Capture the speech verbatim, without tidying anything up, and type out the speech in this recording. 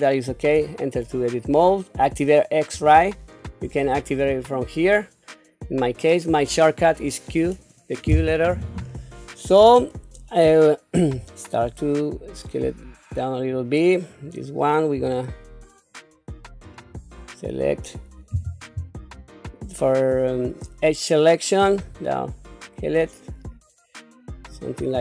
values okay, enter to edit mode, activate X-ray. You can activate it from here. In my case, my shortcut is Q, the Q letter. So I start to scale it down a little bit. This one we're gonna select for um, edge selection. Now kill it, something like